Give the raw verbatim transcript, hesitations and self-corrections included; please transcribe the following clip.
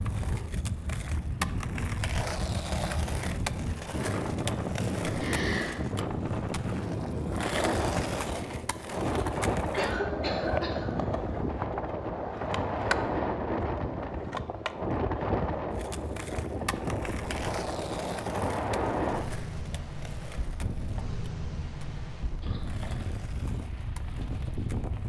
(no speech)